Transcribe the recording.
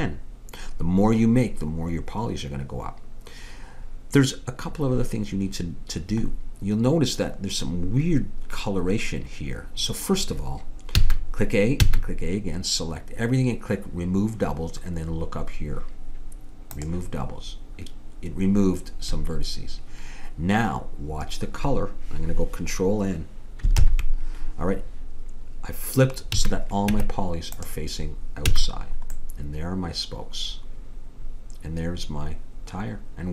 The more you make, the more your polys are going to go up. There's a couple of other things you need to do. You'll notice that there's some weird coloration here. So first of all, click A again, select everything and click remove doubles, and then look up here. Remove doubles. It removed some vertices. Now watch the color. I'm going to go Control N. All right, I flipped so that all my polys are facing outside, and there are my spokes, and there's my tire. And